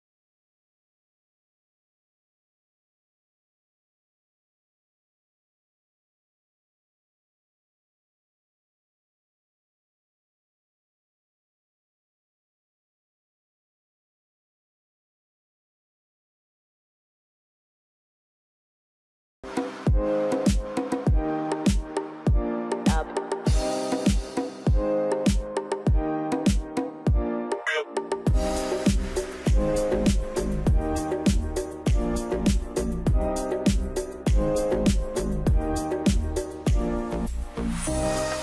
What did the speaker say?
(no speech)